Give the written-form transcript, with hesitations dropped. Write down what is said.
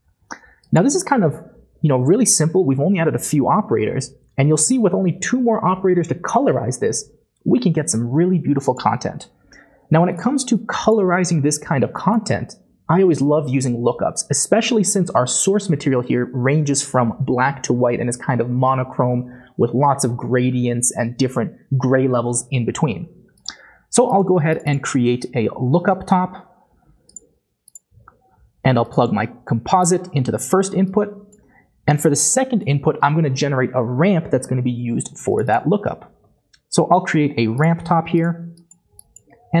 Now this is kind of, really simple. We've only added a few operators, and you'll see with only 2 more operators to colorize this, we can get some really beautiful content. Now when it comes to colorizing this kind of content, I always love using lookups, especially since our source material here ranges from black to white and is kind of monochrome with lots of gradients and different gray levels in between. So I'll go ahead and create a lookup top, and I'll plug my composite into the first input. And for the second input, I'm going to generate a ramp that's going to be used for that lookup. So I'll create a ramp top here,